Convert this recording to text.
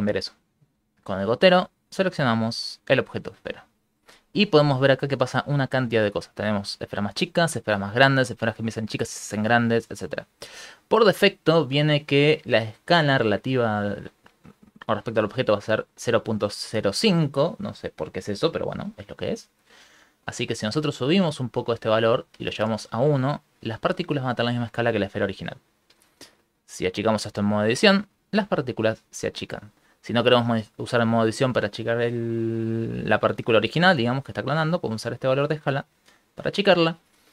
ver eso. Con el gotero seleccionamos el objeto esfera. Y podemos ver acá que pasa una cantidad de cosas. Tenemos esferas más chicas, esferas más grandes, esferas que empiezan chicas y se hacen grandes, etc. Por defecto viene que la escala relativa con respecto al objeto va a ser 0.05. No sé por qué es eso, pero bueno, es lo que es. Así que si nosotros subimos un poco este valor y lo llevamos a 1, las partículas van a tener la misma escala que la esfera original. Si achicamos esto en modo edición, las partículas se achican. Si no queremos usar el modo edición para achicar la partícula original, digamos que está clonando, podemos usar este valor de escala para achicarla.